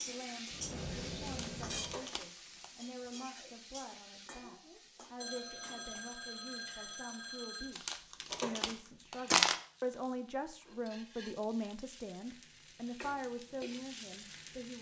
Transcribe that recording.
The lamb was torn in several pieces, and there were marks of blood on its back, as if it had been roughly used by some cruel beast in a recent struggle. There was only just room for the old man to stand, and the fire was so near him that he